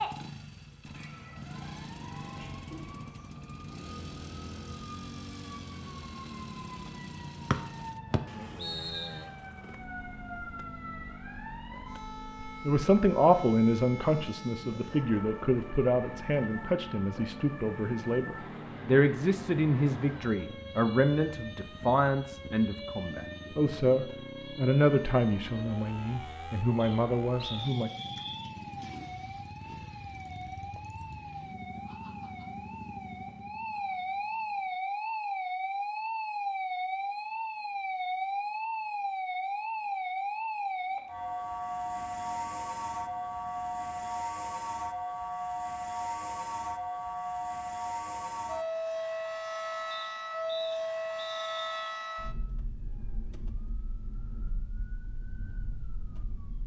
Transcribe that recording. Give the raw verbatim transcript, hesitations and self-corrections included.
There was something awful in his unconsciousness of the figure that could have put out its hand and touched him as he stooped over his labor. There existed in his victory a remnant of defiance and of combat. Oh, sir, at another time you shall know my name, and who my mother was, and who my...